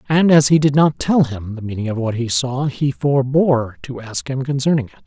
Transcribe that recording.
And as he did not tell him the meaning of what he saw, he forbore to ask him concerning it.